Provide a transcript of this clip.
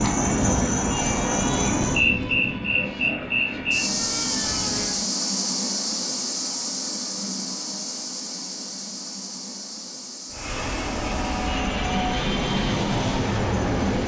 (no speech)